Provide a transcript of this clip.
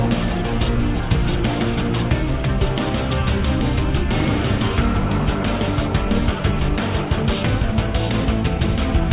(no speech)